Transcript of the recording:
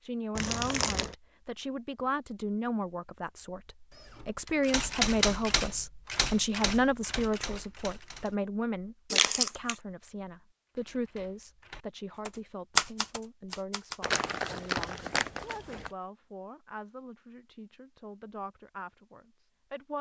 She knew in her own heart that she would be glad to do no more work of that sort. Experience had made her hopeless, and she had none of the spiritual support that made women like St. Catherine of Siena. The truth is that she hardly felt the painful and burning spot any longer. It was as well, for, as the literature teacher told the doctor afterwards, it was